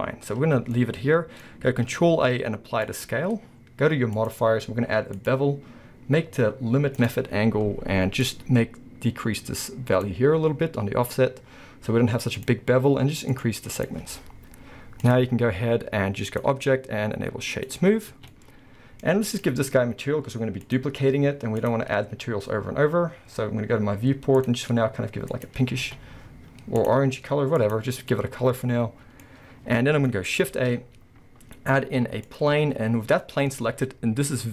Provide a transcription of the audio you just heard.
So we're going to leave it here. Go Control A and apply to scale. Go to your modifiers. We're going to add a bevel. Make the limit method angle and just decrease this value here a little bit on the offset, so we don't have such a big bevel, and just increase the segments. Now you can go ahead and just go Object and enable Shade Smooth. And let's just give this guy material because we're going to be duplicating it and we don't want to add materials over and over. So I'm going to go to my viewport and just for now kind of give it like a pinkish or orangey color, whatever, just give it a color for now. And then I'm going to go Shift A, add in a plane, and with that plane selected, and this is